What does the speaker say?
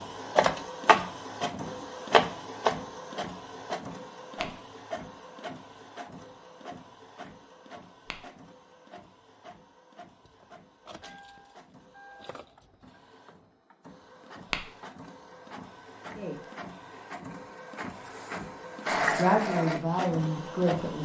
Gradually, the volume was good, but